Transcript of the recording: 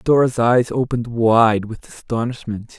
Dora's eyes opened wide with astonishment.